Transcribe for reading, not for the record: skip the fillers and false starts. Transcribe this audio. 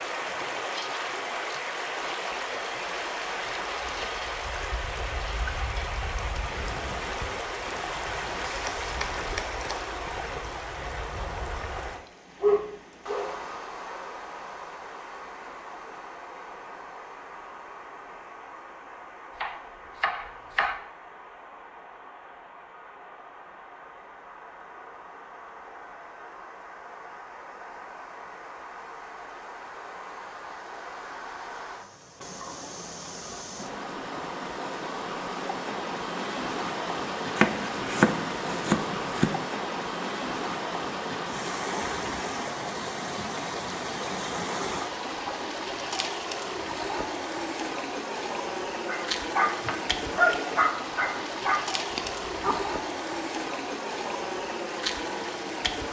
(no speech)